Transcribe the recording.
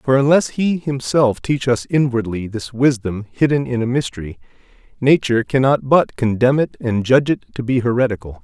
For unless he himself teach us inwardly this wisdom hidden in a mystery, nature cannot but condemn it and judge it to be heretical.